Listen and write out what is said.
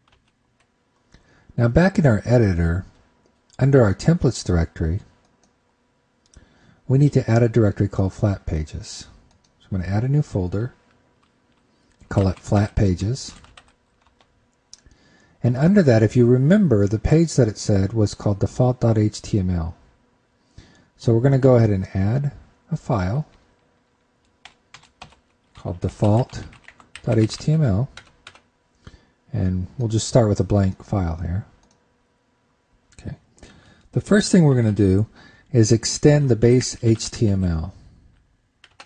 Now back in our editor, under our templates directory, we need to add a directory called Flat Pages. So I'm going to add a new folder, call it Flat Pages. And under that, if you remember, the page that it said was called default.html. So we're going to go ahead and add a file called default.html. And we'll just start with a blank file here. Okay. The first thing we're going to do is extend the base HTML.